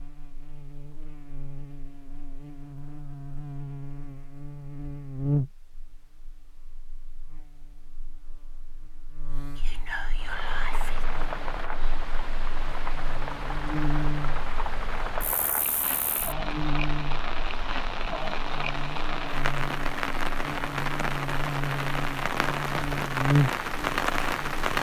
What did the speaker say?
(no speech)